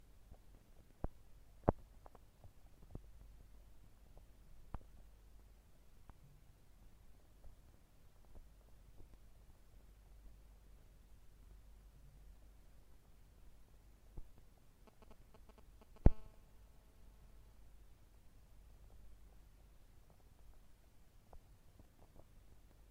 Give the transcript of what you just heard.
(no speech)